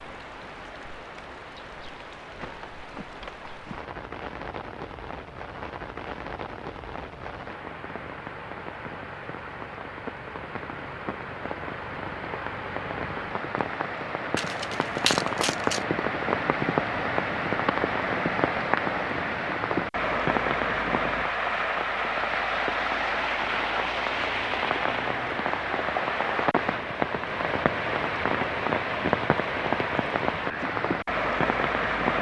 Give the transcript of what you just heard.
(no speech)